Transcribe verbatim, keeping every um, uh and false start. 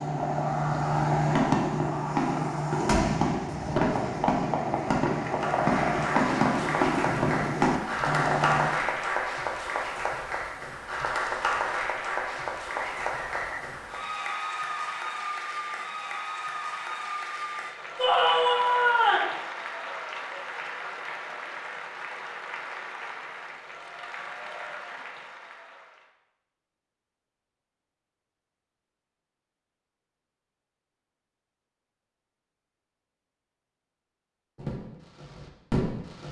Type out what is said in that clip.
(no speech)